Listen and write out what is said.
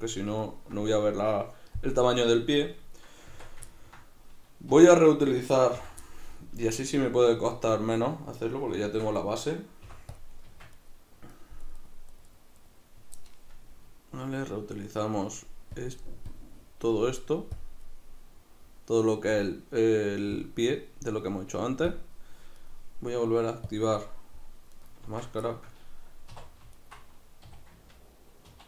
que si no, no voy a ver el tamaño del pie. Voy a reutilizar, y así sí me puede costar menos hacerlo porque ya tengo la base. Vale, reutilizamos todo esto, todo lo que es el pie de lo que hemos hecho antes. Voy a volver a activar la máscara.